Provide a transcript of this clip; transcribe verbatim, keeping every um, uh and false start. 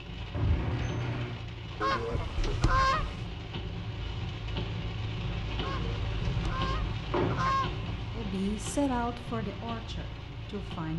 We set out for the orchard to find